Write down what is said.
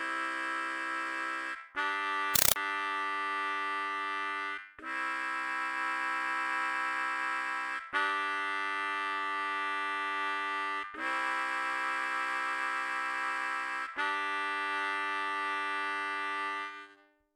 (no speech)